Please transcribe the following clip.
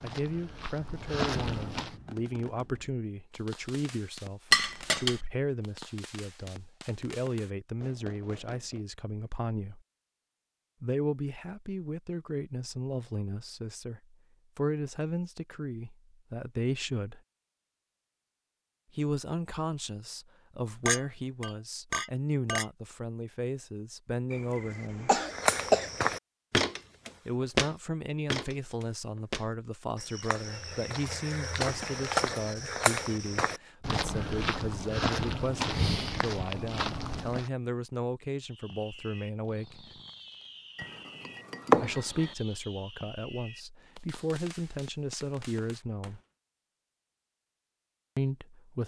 I give you preparatory warning, leaving you opportunity to retrieve yourself, to repair the mischief you have done, and to alleviate the misery which I see is coming upon you. They will be happy with their greatness and loveliness, sister, for it is heaven's decree that they should. He was unconscious of where he was, and knew not the friendly faces bending over him. It was not from any unfaithfulness on the part of the foster brother that he seemed thus to disregard his duty, but simply because Zed had requested him to lie down, telling him there was no occasion for both to remain awake. I shall speak to Mr. Walcott at once, before his intention to settle here is known. With